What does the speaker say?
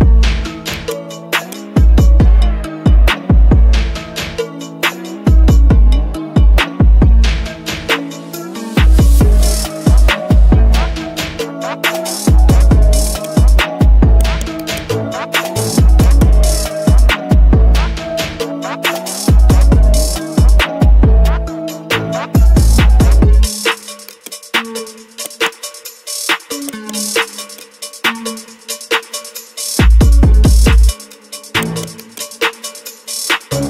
(no speech)